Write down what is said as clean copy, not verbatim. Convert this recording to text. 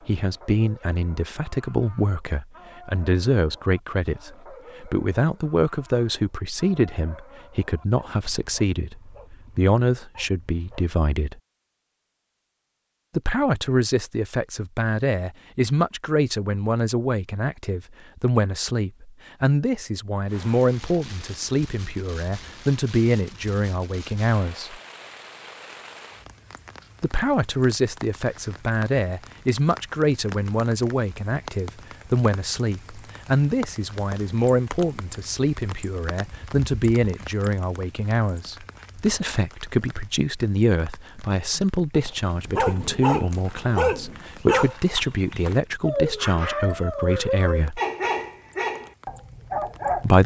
He has been an indefatigable worker and deserves great credit, but without the work of those who preceded him, he could not have succeeded. The honours should be divided. The power to resist the effects of bad air is much greater when one is awake and active than when asleep, and this is why it is more important to sleep in pure air than to be in it during our waking hours. The power to resist the effects of bad air is much greater when one is awake and active than when asleep, and this is why it is more important to sleep in pure air than to be in it during our waking hours. This effect could be produced in the earth by a simple discharge between two or more clouds, which would distribute the electrical discharge over a greater area. By